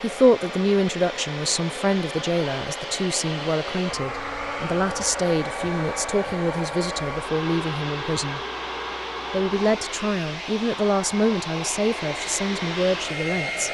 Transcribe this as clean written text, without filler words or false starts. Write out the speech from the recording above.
He thought that the new introduction was some friend of the jailer, as the two seemed well acquainted, and the latter stayed a few minutes talking with his visitor before leaving him in prison. They will be led to trial. Even at the last moment I will save her if she sends me word she relents.